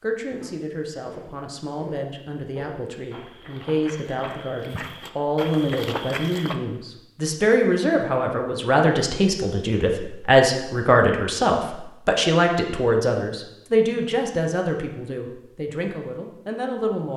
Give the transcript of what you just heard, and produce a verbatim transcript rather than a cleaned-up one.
Gertrude seated herself upon a small bench under the apple tree and gazed about the garden, all illuminated by the moonbeams. This very reserve, however, was rather distasteful to Judith, as regarded herself, but she liked it towards others. They do just as other people do. They drink a little, and then a little more.